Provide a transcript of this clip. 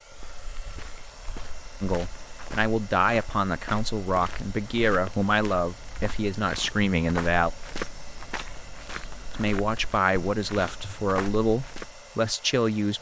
and I will die upon the Council Rock, and Bagheera, whom I love, if he is not screaming in the valley, may watch by what is left for a little lest Chil use